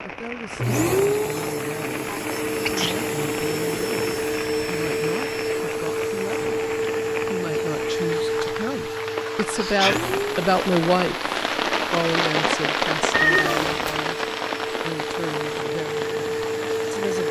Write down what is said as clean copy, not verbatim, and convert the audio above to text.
It's about my wife falling on some passing down and turning very